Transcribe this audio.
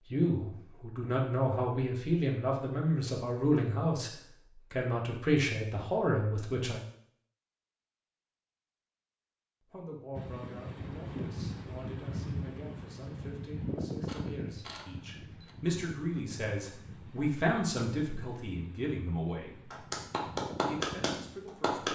You, who do not know how we Aphelium love the members of our ruling house, cannot appreciate the horror with which when the war broke out, you left us, nor did I see you again for some 15 or 16 years. Each. Mr. Greeley says, "We found some difficulty in getting them away. The expenses for the first